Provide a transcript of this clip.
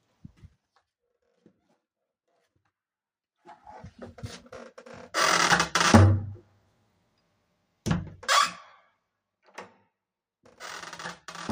(no speech)